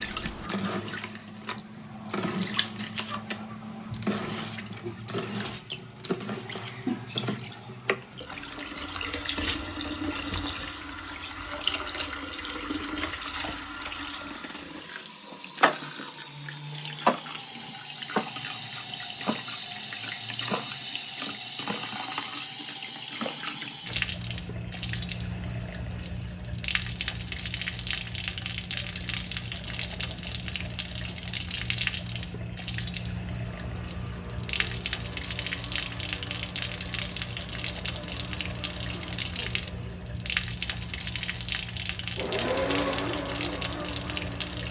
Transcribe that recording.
(no speech)